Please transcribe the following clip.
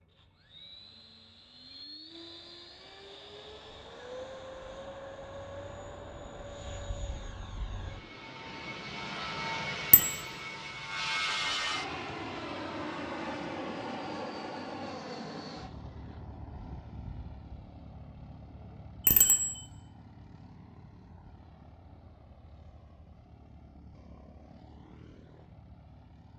(no speech)